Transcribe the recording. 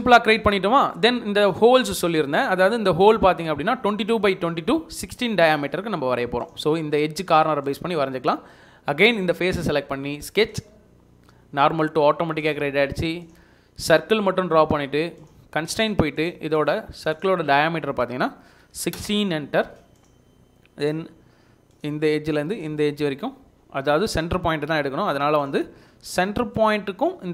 சிம்பிளாக கிரியேட் பண்ணிட்டோமா. தென் இந்த ஹோல்ஸ் சொல்லியிருந்தேன், அதாவது இந்த ஹோல் பார்த்திங்க அப்படின்னா 22x22 16 டயாமீட்டருக்கு நம்ம வரைய போகிறோம். ஸோ இந்த எட்ஜ் கார்னரை பேஸ் பண்ணி வரைஞ்சிக்கலாம். அகெயின் இந்த ஃபேஸை செலக்ட் பண்ணி ஸ்கெட்ச், நார்மல் டு ஆட்டோமேட்டிக்காக கிரியேட் ஆகிடுச்சு. சர்க்கிள் மட்டும் ட்ரா பண்ணிவிட்டு கன்ஸ்ட்ரைன் போயிட்டு இதோட சர்க்கிளோட டயாமீட்டர் பார்த்தீங்கன்னா 16 என்டர். தென் இந்த எட்ஜிலேருந்து இந்த எட்ஜ் வரைக்கும், அதாவது சென்டர் பாயிண்ட் தான் எடுக்கணும். அதனால் வந்து சென்டர் பாயிண்ட்டுக்கும்